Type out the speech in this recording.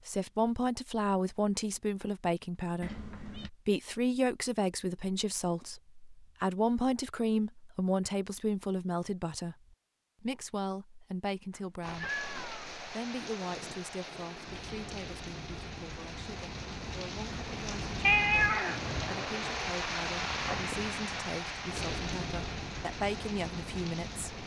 Sift 1 pint of flour with 1 teaspoonful of baking powder. Beat 3 yolks of eggs with a pinch of salt. Add 1 pint of cream and 1 tablespoonful of melted butter. Mix well and bake until brown. Then beat the whites to a stiff froth with 3 tablespoonfuls of pulverized sugar, or 1 cup of rice and a pinch of curry powder, and season to taste with salt and pepper. Let bake in the oven a few minutes.